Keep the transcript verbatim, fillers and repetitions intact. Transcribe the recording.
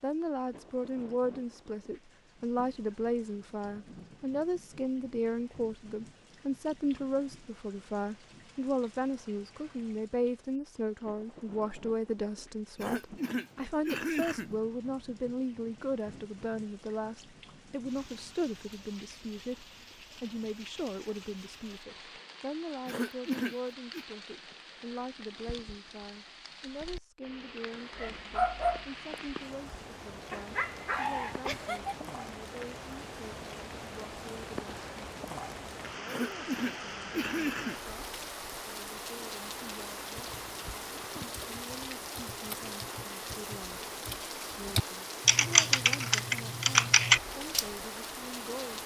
Then the lads brought in wood and split it, and lighted a blazing fire, and others skinned the deer and quartered them, and set them to roast before the fire, and while the venison was cooking they bathed in the snow torrent and washed away the dust and sweat. I find that the first will would not have been legally good after the burning of the last. It would not have stood if it had been disputed, and you may be sure it would have been disputed. Then the lads brought in wood and split it, and lighted a blazing fire, and others skinned the deer and quartered them, and set them to roast before the fire, and while the venison was cooking they bathed in the snow torrent and washed away the dust and sweat.